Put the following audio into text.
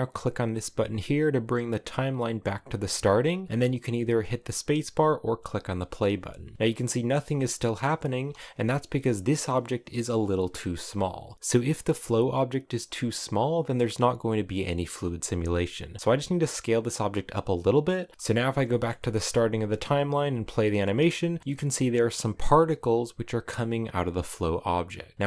Now click on this button here to bring the timeline back to the starting, and then you can either hit the spacebar or click on the play button. Now you can see nothing is still happening, and that's because this object is a little too small. So if the flow object is too small, then there's not going to be any fluid simulation. So I just need to scale this object up a little bit. So now if I go back to the starting of the timeline and play the animation, you can see there are some particles which are coming out of the flow object. Now